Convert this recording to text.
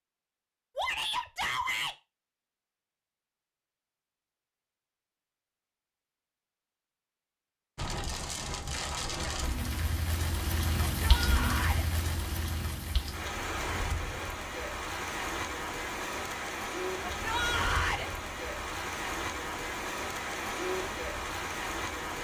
What are you doing?